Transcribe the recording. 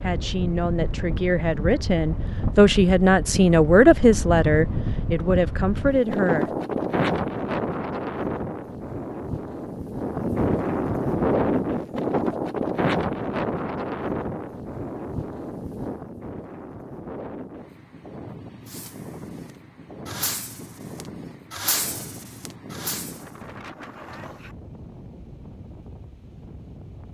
Had she known that Tregear had written, though she had not seen a word of his letter, it would have comforted her.